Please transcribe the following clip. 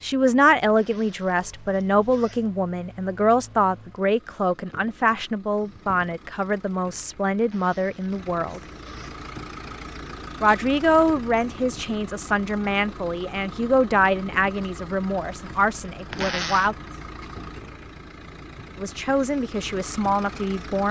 She was not elegantly dressed, but a noble-looking woman, and the girls thought the great cloak and unfashionable bonnet covered the most splendid mother in the world. Rodrigo rent his chains asunder manfully, and Hugo died in agonies of remorse, and Arsenic, who was chosen because she was small enough to be born